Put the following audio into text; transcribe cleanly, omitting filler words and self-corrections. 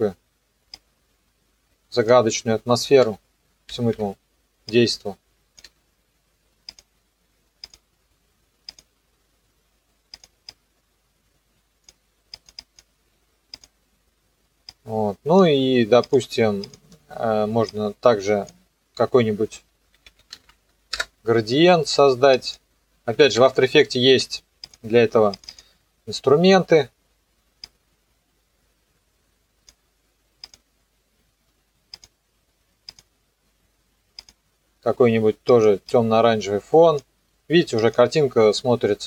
такую загадочную атмосферу всему этому действу. Вот. Ну и, допустим, можно также какой-нибудь градиент создать. Опять же, в After Effects есть для этого инструменты. Какой-нибудь тоже темно-оранжевый фон. Видите, уже картинка смотрится